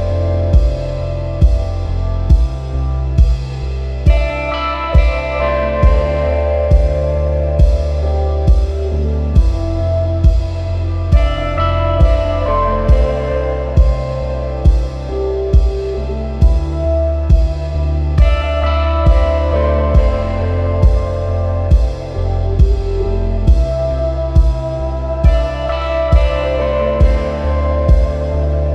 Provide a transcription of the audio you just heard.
(no speech)